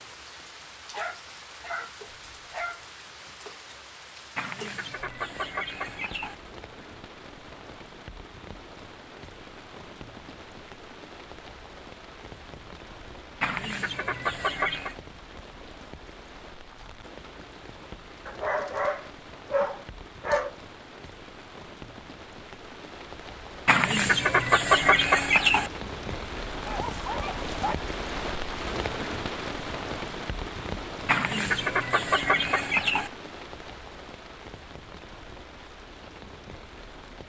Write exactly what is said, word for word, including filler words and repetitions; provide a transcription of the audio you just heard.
(no speech)